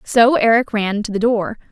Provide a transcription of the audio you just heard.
So Eric ran to the door.